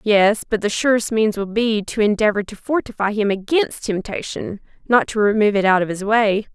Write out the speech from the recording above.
Yes, but the surest means will be to endeavor to fortify him against temptation, not to remove it out of his way.